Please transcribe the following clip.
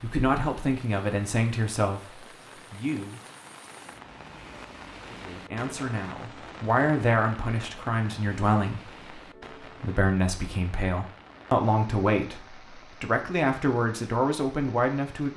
You could not help thinking of it and saying to yourself, you answer now. Why are there unpunished crimes in your dwelling? The Baroness became pale. Not long to wait. Directly afterwards, the door was opened wide enough to